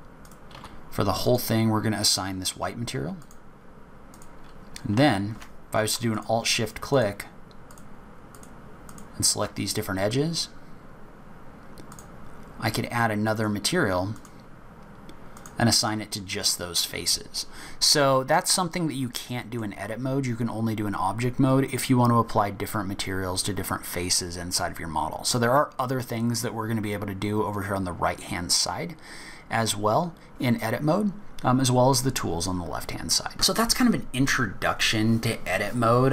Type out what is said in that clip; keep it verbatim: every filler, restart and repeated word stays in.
For the whole thing, we're going to assign this white material. And then, if I was to do an Alt-Shift-Click and select these different edges, I could add another material and assign it to just those faces. So that's something that you can't do in edit mode. You can only do in object mode if you want to apply different materials to different faces inside of your model. So there are other things that we're going to be able to do over here on the right hand side as well in edit mode, um, as well as the tools on the left hand side. So that's kind of an introduction to edit mode.